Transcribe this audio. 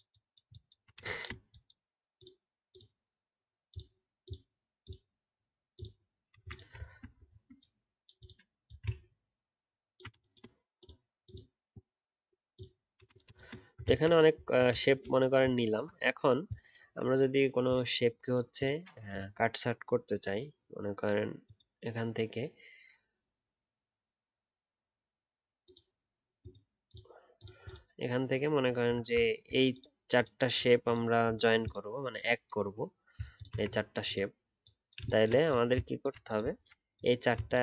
এখানে অনেক শেপ মনে করেন নিলাম। এখন আমরা যদি কোনো শেপকে হচ্ছে কাটছাট করতে চাই, মনে করেন এখান থেকে মনে করেন যে এই চারটা শেপ আমরা জয়েন করব, মানে এক করব এই চারটা শেপ, তাইলে আমাদের কি করতে হবে, এই চারটা